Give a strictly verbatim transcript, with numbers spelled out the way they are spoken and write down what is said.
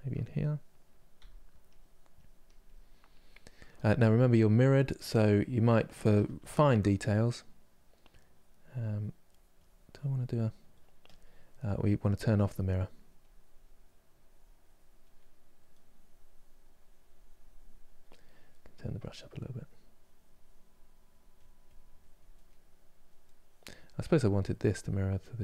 maybe in here. Uh, now remember, you're mirrored, so you might, for fine details, um, do I want to do a, uh, we want to turn off the mirror. Turn the brush up a little bit. I suppose I wanted this to mirror to the